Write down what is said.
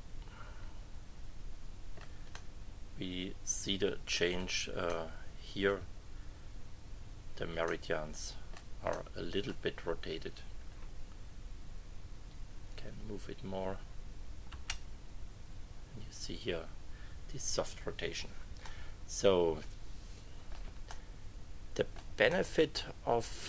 We see the change here. The meridians are a little bit rotated. Can move it more. And you see here this soft rotation. So the benefit of